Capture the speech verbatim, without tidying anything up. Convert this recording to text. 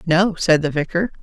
"No," said the vicar.